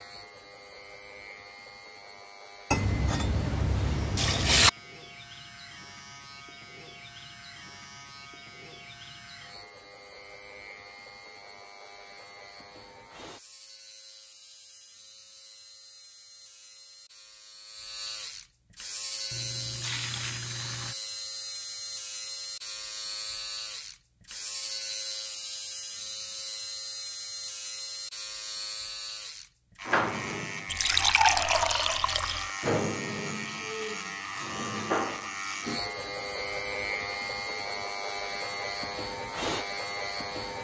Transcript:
(no speech)